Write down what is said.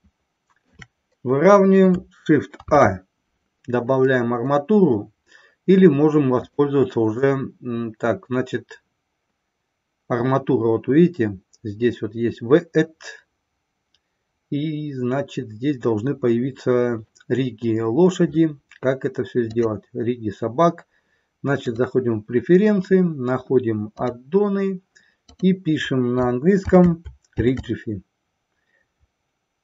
Выравниваем Shift-A, добавляем арматуру, или можем воспользоваться уже так, значит, арматура, вот видите, здесь вот есть VET, и значит здесь должны появиться риги лошади. Как это все сделать? Риги собак. Значит, заходим в преференции, находим аддоны и пишем на английском Retrieve.